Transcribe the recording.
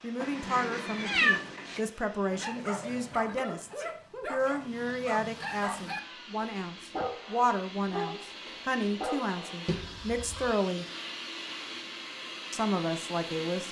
Removing tartar from the teeth. This preparation is used by dentists. Pure muriatic acid, 1 ounce. Water, 1 ounce. Honey, 2 ounces. Mix thoroughly. Some of us like a whisk.